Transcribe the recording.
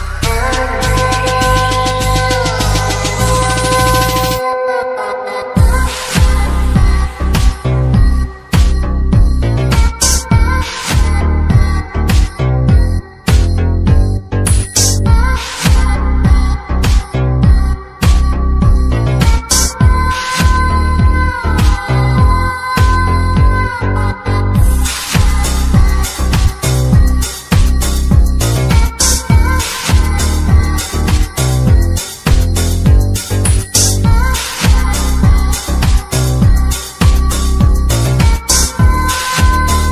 (no speech)